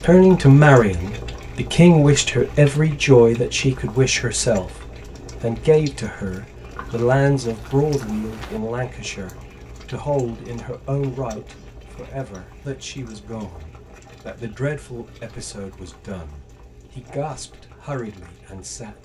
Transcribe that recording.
Turning to Marion, the king wished her every joy that she could wish herself, and gave to her the lands of Broadweald in Lancashire, to hold in her own right forever. That she was gone, that the dreadful episode was done. He gasped hurriedly and sat